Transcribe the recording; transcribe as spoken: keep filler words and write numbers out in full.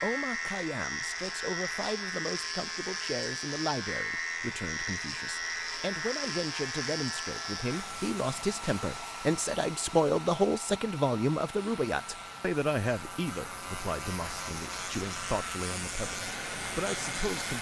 Omar Khayyam stretched over five of the most comfortable chairs in the library, returned Confucius. And when I ventured to remonstrate with him, he lost his temper and said I'd spoiled the whole second volume of the Rubaiyat. Say that I have either, replied Demosthenes, chewing thoughtfully on the pebble. But I suppose